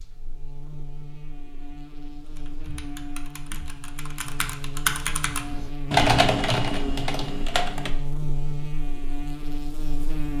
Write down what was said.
(no speech)